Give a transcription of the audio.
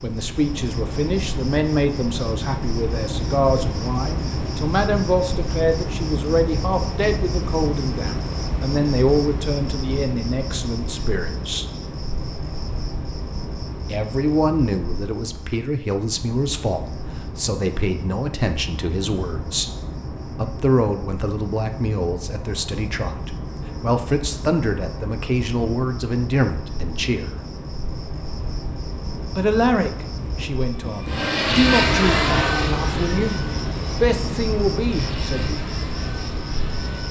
When the speeches were finished, the men made themselves happy with their cigars and wine, till Madame Voss declared that she was already half dead with the cold and damp, and then they all returned to the inn in excellent spirits. Everyone knew that it was Peter Hildesmuller's fault, so they paid no attention to his words. Up the road went the little black mules at their steady trot, while Fritz thundered at them occasional words of endearment and cheer. "But Alaric," she went on, "do not drink that enough, will you?" "Best thing will be," said he.